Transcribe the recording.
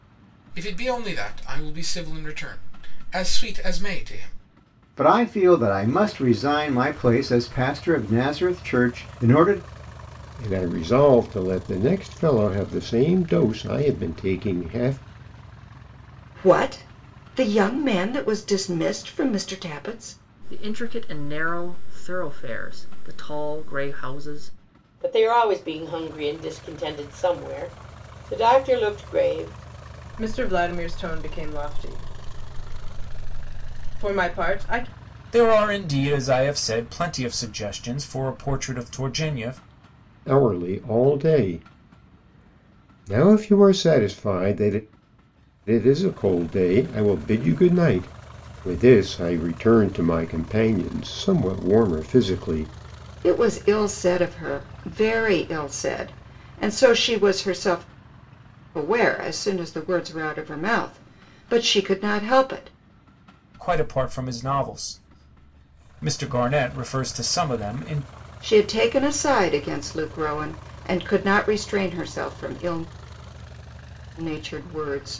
If it be only that, I will be civil in return, as sweet as May to him. But I feel that I must resign my place as pastor of Nazareth Church in order... And I resolve to let the next fellow have the same dose I have been taking What? The young man that was dismissed from Mr. Tappet's? The intricate and narrow thoroughfares, the tall grey houses. But they are always being hungry and discontented somewhere. The doctor looked grave. Mr. Vladimir's tone became lofty. For my part, There are indeed, as I have said, plenty of suggestions for a portrait of Turgenev. Hourly, all day. Now if you are satisfied that it is a cold day, I will bid you good night. With this I returned to my companions, somewhat warmer physically. It was ill said of her, very ill said, and so she was herself aware as soon as the words were out of her mouth, but she could not help it. Quite apart from his novels. Mr. Garnett refers to some of them in... She had taken a side against Luke Rowan, and could not restrain herself from ill-natured words.